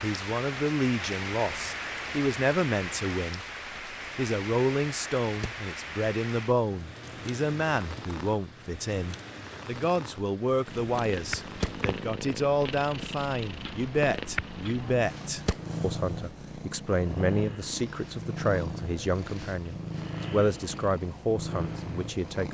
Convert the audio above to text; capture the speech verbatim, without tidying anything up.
He's one of the Legion lost. He was never meant to win. He's a rolling stone, and it's bred in the bone. He's a man who won't fit in. The gods will work the wires. They've got it all down fine. You bet, you bet. Horse Hunter explained many of the secrets of the trail to his young companion, as well as describing horse hunts in which he had taken